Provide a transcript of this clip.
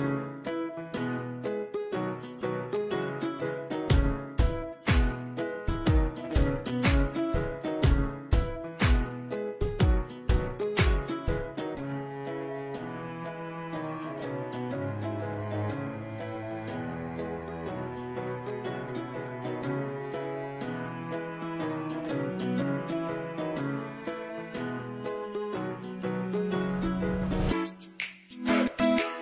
(no speech)